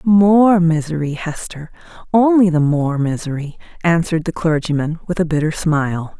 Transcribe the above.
"More misery, Hester, only the more misery," answered the clergyman with a bitter smile.